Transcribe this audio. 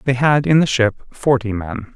They had in the ship 40 men.